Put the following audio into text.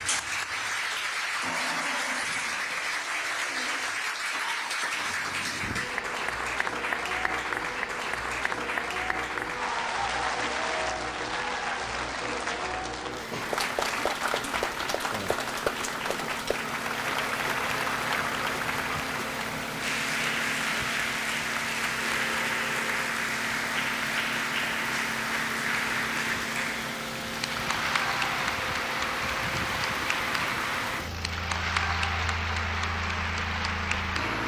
(no speech)